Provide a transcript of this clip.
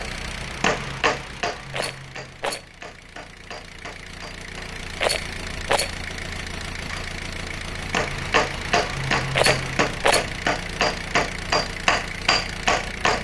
(no speech)